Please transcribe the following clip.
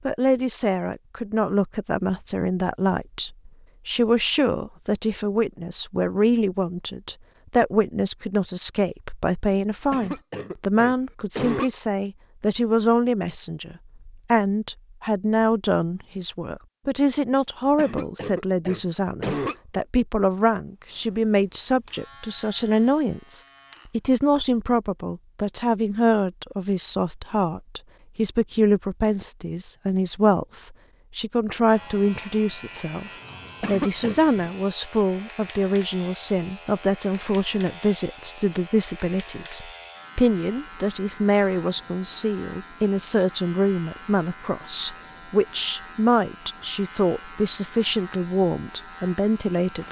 But Lady Sarah could not look at the matter in that light. She was sure that if a witness were really wanted, that witness could not escape by paying a fine. The man could simply say that he was only a messenger, and had now done his work. "But is it not horrible," said Lady Susanna, "that people of rank should be made subject to such an annoyance? It is not improbable that, having heard of his soft heart, his peculiar propensities, and his wealth, she contrived to introduce itself." Lady Susanna was full of the original sin of that unfortunate visit to the Disabilities. Opinion that if Mary was concealed in a certain room at Manor Cross, which might, she thought, be sufficiently warmed and ventilated